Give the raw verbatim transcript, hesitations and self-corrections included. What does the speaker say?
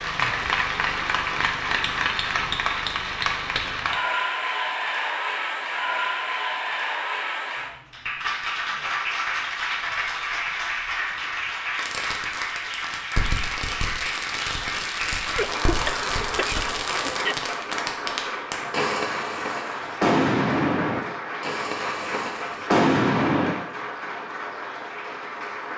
(no speech)